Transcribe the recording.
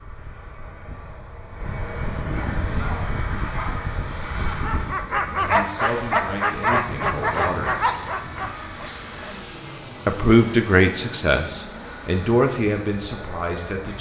and seldom drank anything but water. It proved a great success, and Dorothy had been surprised at the